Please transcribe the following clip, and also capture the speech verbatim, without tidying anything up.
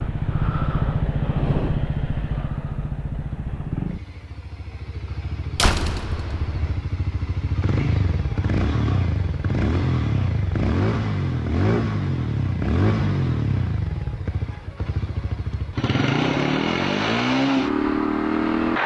(no speech)